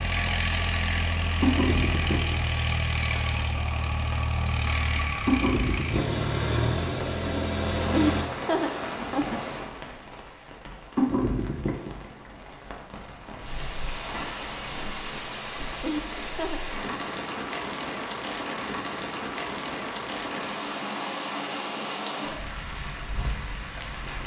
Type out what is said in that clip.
(no speech)